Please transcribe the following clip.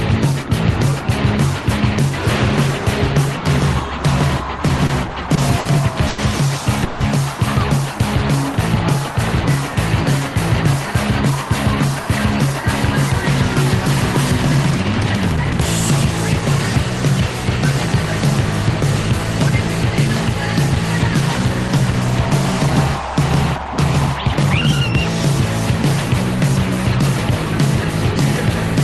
(no speech)